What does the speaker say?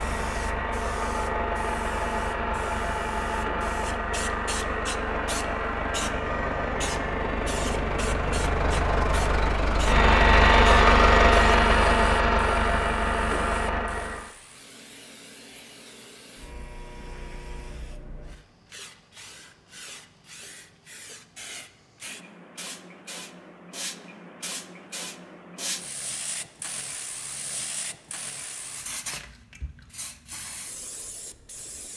(no speech)